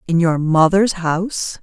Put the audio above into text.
In your mother's house?